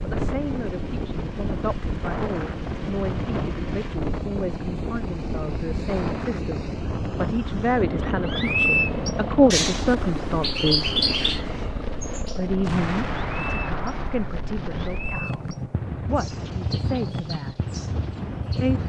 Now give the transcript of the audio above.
But the same mode of teaching is not adopted by all, nor indeed individuals always confine themselves to the same system, but each varied his plan of teaching according to circumstances. Good evening, pretty cock and pretty brindle cow. What have you to say to that?